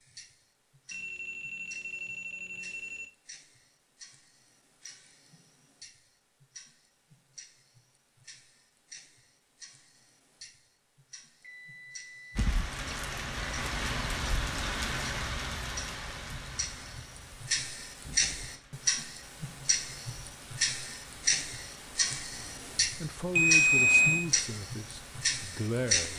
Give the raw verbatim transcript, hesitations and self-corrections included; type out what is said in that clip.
And foliage with a smooth surface glares